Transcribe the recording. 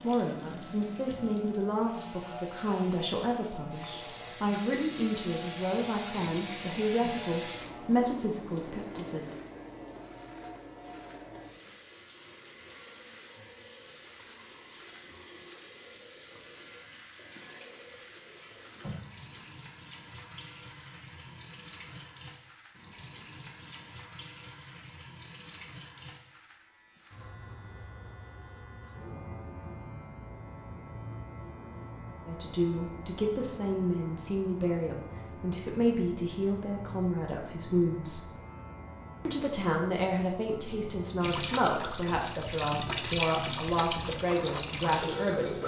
Moreover, since this may be the last book of the kind I shall ever publish, I have written into it as well as I can the theoretical, metaphysical scepticism. To give the slain men seemly burial, and if it may be to heal their comrade of his wounds. To the town the air had a faint taste and smell of smoke, perhaps after all, or a loss of the fragrance of grassy urban.